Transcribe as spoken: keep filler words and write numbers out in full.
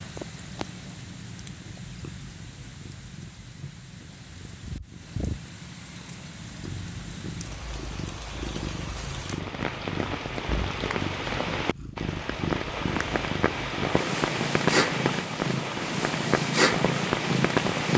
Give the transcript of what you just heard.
(no speech)